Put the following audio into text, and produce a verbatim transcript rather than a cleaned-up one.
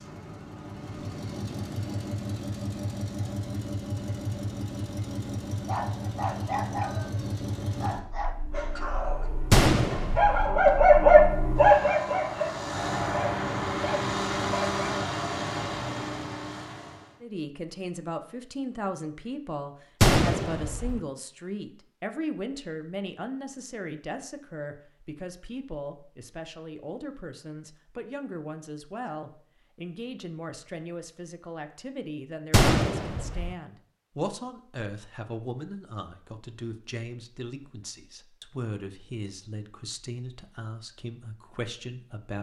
Contains about fifteen thousand people and has but a single street. Every winter, many unnecessary deaths occur because people, especially older persons, but younger ones as well, engage in more strenuous physical activity than their bodies can stand. What on earth have a woman and I got to do with James' delinquencies? This word of his led Christina to ask him a question about